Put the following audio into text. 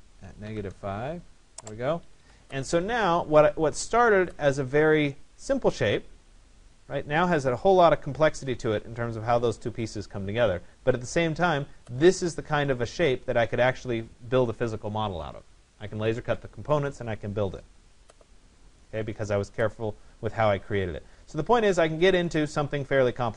at -5. There we go. And so now what started as a very simple shape, right, now has a whole lot of complexity to it in terms of how those two pieces come together. But at the same time, this is the kind of a shape that I could actually build a physical model out of. I can laser cut the components and I can build it, okay, because I was careful with how I created it. So the point is I can get into something fairly complicated.